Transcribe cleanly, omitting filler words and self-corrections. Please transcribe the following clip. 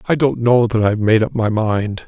I don't know that I've made up my mind.